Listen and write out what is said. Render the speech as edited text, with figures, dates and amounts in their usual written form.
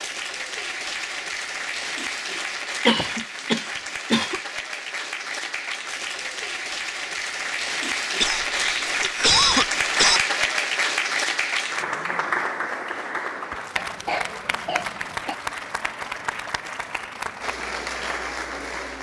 (no speech)